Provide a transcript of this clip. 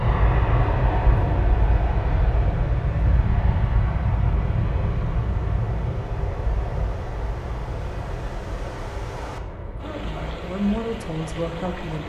One mortal tones will help you